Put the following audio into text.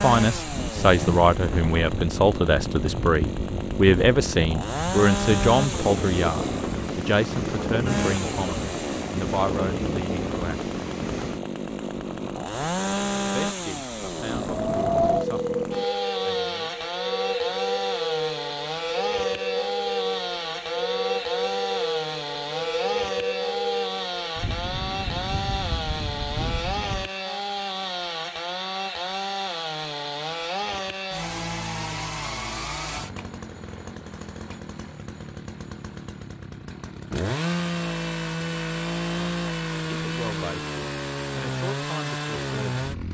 finest, says the writer whom we have consulted as to this breed, we have ever seen were in Sir John's poultry yard, adjacent to Turnham Green Common, in the by-road leading to Ashford. Best geese are found on the borders of Suffolk, well-based, and a short time before serving